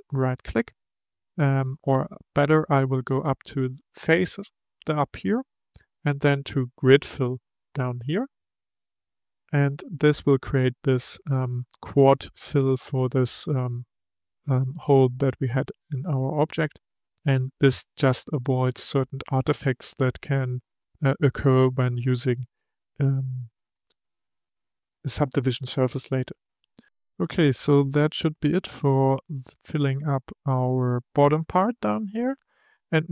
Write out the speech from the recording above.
right click, or better, I will go up to faces up here, and then to grid fill down here. And this will create this quad fill for this hole that we had in our object. And this just avoids certain artifacts that can occur when using the subdivision surface later. Okay, so that should be it for filling up our bottom part down here.